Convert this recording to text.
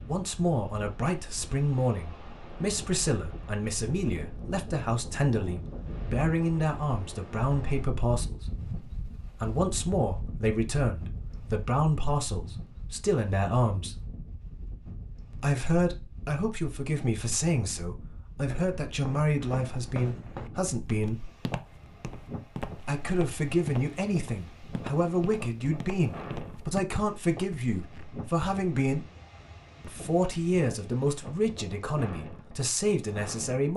Once more on a bright spring morning, Miss Priscilla and Miss Amelia left the house tenderly, bearing in their arms the brown paper parcels. And once more they returned, the brown parcels still in their arms. "I've heard, I hope you'll forgive me for saying so, I've heard that your married life hasn't been. I could have forgiven you anything, however wicked you'd been, but I can't forgive you for having been 40 years of the most rigid economy to save the necessary money.